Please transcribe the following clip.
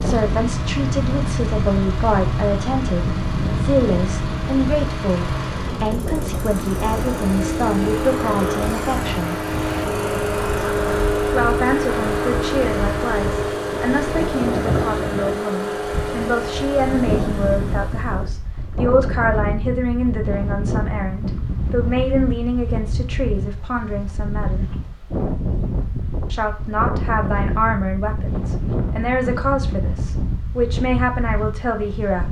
Servants treated with suitable regard are attentive, zealous, and grateful, and consequently everything is done with propriety and affection. Ralph answered him with good cheer likewise, and thus they came to the cot of the old woman, and both she and the maiden were without the house, the old carline hithering and thithering on some errand, the maiden leaning against a tree as if pondering some matter. Shalt not have thine armour and weapons, and there is a cause for this, which mayhappen I will tell thee hereafter.